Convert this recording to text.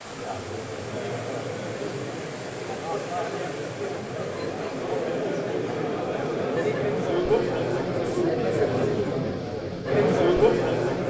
(no speech)